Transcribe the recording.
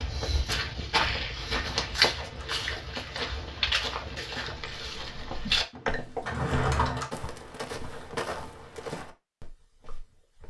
(no speech)